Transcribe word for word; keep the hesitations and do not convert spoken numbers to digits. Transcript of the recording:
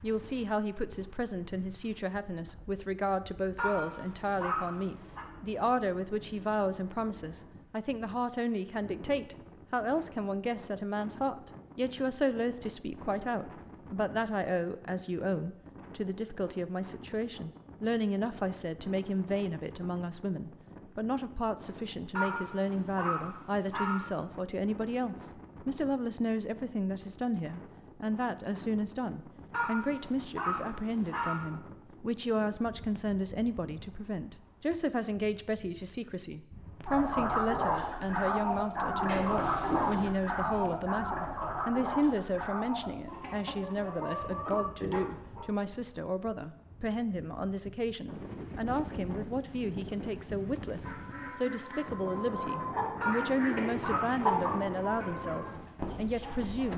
You will see how he puts his present and his future happiness, with regard to both worlds, entirely upon me. The ardour with which he vows and promises, I think the heart only can dictate. How else can one guess at a man's heart? Yet you are so loath to speak quite out. But that I owe, as you own, to the difficulty of my situation. Learning enough, I said, to make him vain of it among us women, but not of parts sufficient to make his learning valuable, either to himself or to anybody else. Mister Lovelace knows everything that is done here, and that as soon as done, and great mischief is apprehended from him, which you are as much concerned as anybody to prevent. Joseph has engaged Betty to secrecy, promising to let her and her young master to know more, when he knows the whole of the matter, and this hinders her from mentioning it, as she is nevertheless agog to do, to my sister or brother. Apprehend him on this occasion, and ask him with what view he can take so witless, so despicable a liberty, in which only the most abandoned of men allow themselves, and yet presume